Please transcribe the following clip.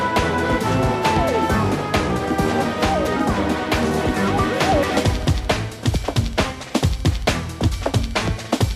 (no speech)